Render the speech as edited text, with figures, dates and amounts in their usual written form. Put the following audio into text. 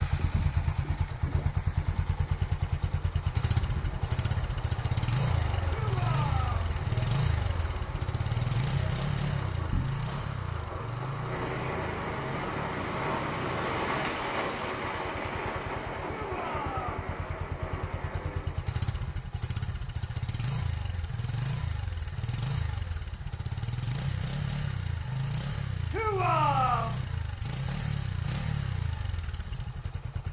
(no speech)